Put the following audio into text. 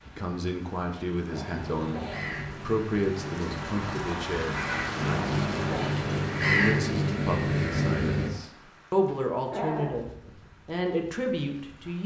comes in quietly with his hat on, appropriates the most comfortable chair, commences to puff in silence. Nobler alternative, and a tribute to